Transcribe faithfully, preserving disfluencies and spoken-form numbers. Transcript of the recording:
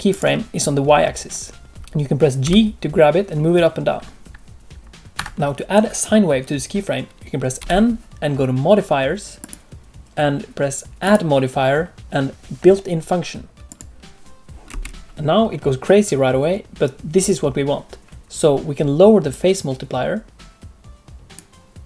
keyframe is on the y-axis. And you can press G to grab it and move it up and down. Now to add a sine wave to this keyframe, you can press N and go to modifiers and press add modifier and built-in function. And now it goes crazy right away, but this is what we want. So we can lower the phase multiplier